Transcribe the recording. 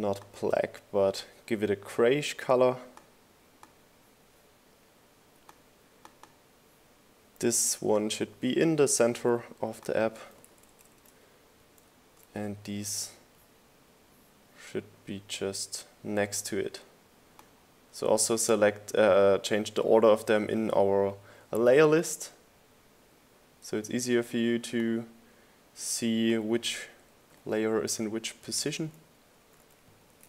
not black, but give it a grayish color. This one should be in the center of the app, and these should be just next to it. So also select, change the order of them in our layer list, so it's easier for you to see which layer is in which position.